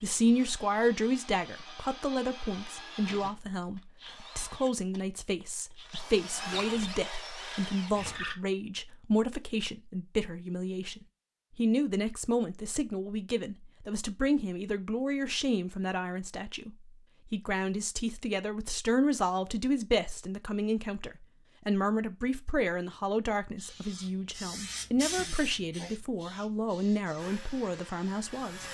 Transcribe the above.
The senior squire drew his dagger, cut the leather points, and drew off the helm, disclosing the knight's face, a face white as death and convulsed with rage, mortification, and bitter humiliation. He knew the next moment the signal would be given that was to bring him either glory or shame from that iron statue. He ground his teeth together with stern resolve to do his best in the coming encounter, and murmured a brief prayer in the hollow darkness of his huge helm. It never appreciated before how low and narrow and poor the farmhouse was.